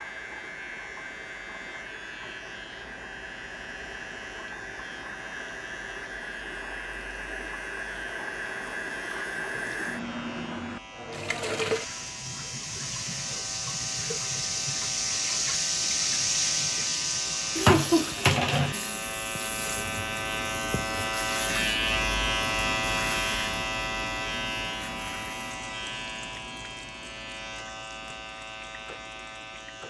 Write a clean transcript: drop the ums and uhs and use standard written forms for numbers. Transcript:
(no speech)